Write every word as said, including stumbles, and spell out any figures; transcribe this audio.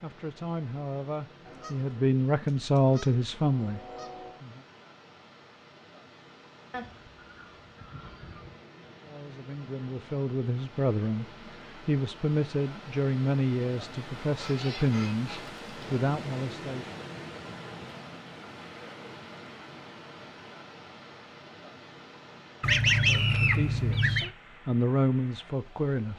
After a time, however, he had been reconciled to his family. The halls of England were filled with his brethren. He was permitted during many years to profess his opinions without molestation. Odysseus and the Romans for Quirinus.